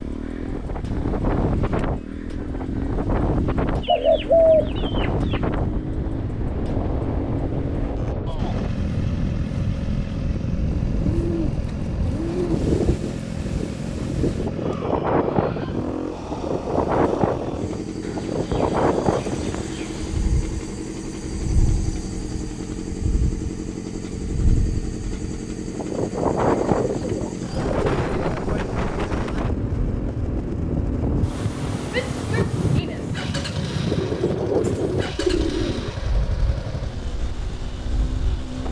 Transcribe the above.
(no speech)